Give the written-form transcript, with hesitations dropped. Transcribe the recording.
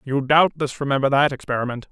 You doubtless remember that experiment.